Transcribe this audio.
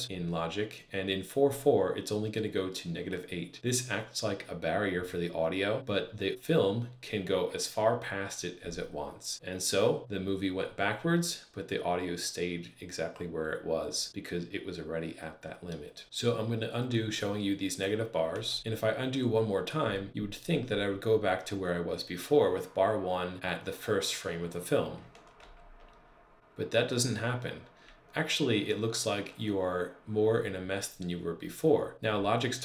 in logic, and in 4/4 it's only going to go to -8. This acts like a barrier for the audio, but the film can go as far past it as it wants. And so the movie went backwards, but the audio stayed exactly where it was because it was already at that limit. So I'm going to undo showing you these negative bars, and if I undo one more time, you would think that I would go back to where I was before with bar 1 at the first frame of the film. But that doesn't happen. Actually, it looks like you are more in a mess than you were before. Now, Logic's